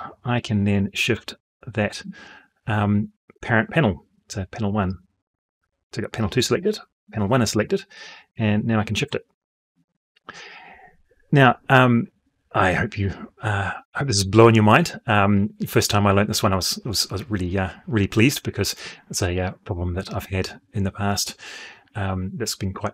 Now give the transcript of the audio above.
I can then shift that parent panel to panel 1. So I've got panel 2 selected, panel 1 is selected, and now I can shift it. Now, I hope this is blowing your mind. First time I learned this one, I was really pleased, because it's a problem that I've had in the past that's been quite